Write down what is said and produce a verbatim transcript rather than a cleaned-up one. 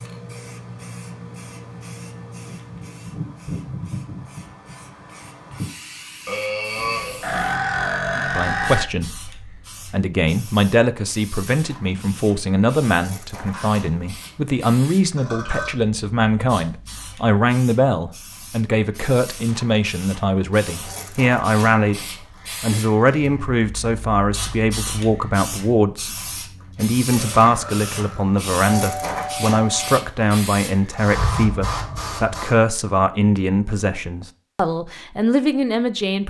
Right, question. And again, my delicacy prevented me from forcing another man to confide in me. With the unreasonable petulance of mankind, I rang the bell and gave a curt intimation that I was ready. Here I rallied, and had already improved so far as to be able to walk about the wards, and even to bask a little upon the veranda, when I was struck down by enteric fever, that curse of our Indian possessions. And living in Emma Jane